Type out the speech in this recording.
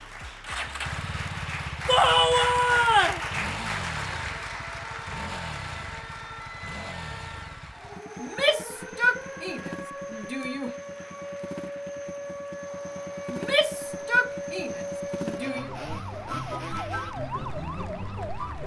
Boa! Mr. Penis, do you? Mr. Penis, do you?